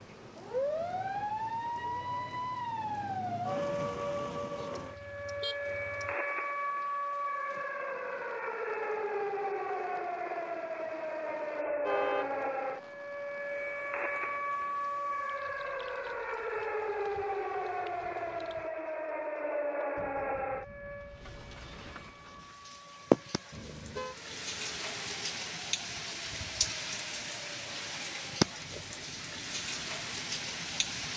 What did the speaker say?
(no speech)